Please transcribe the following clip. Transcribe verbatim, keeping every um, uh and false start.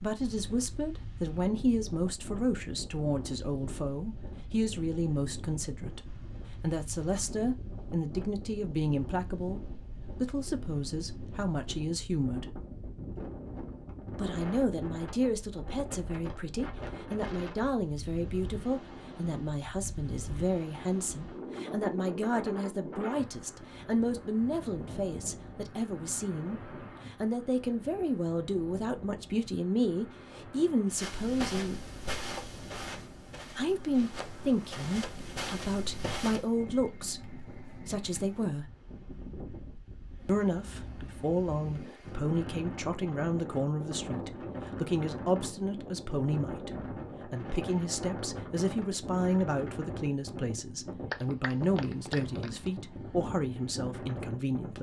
But it is whispered that when he is most ferocious towards his old foe, he is really most considerate, and that Sir Leicester, in the dignity of being implacable, little supposes how much he is humoured. But I know that my dearest little pets are very pretty, and that my darling is very beautiful, and that my husband is very handsome, and that my guardian has the brightest and most benevolent face that ever was seen, and that they can very well do without much beauty in me, even supposing... I've been thinking about my old looks, such as they were. Sure enough, before long, Pony came trotting round the corner of the street, looking as obstinate as Pony might, and picking his steps as if he were spying about for the cleanest places, and would by no means dirty his feet or hurry himself inconveniently.